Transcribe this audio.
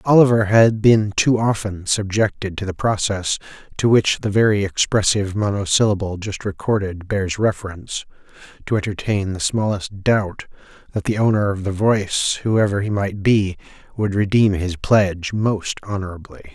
Oliver had been too often subjected to the process to which the very expressive monosyllable just recorded bears reference, to entertain the smallest doubt that the owner of the voice, whoever he might be, would redeem his pledge most honorably.